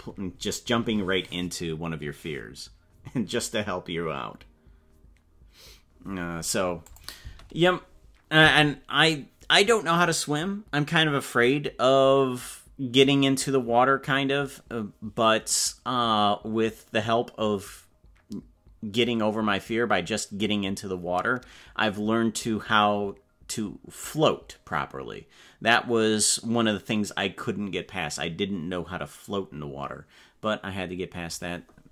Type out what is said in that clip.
just jumping right into one of your fears, and just to help you out. So, yep. And I don't know how to swim. I'm kind of afraid of getting into the water, kind of. But with the help of getting over my fear by just getting into the water, I've learned how to float properly. That was one of the things I couldn't get past. I didn't know how to float in the water, but I had to get past that.